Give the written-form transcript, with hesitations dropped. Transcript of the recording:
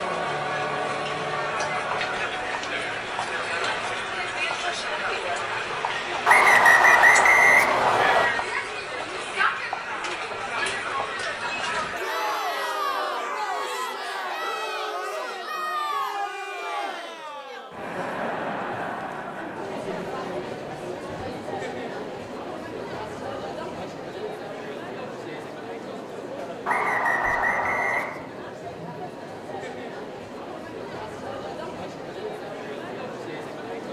(no speech)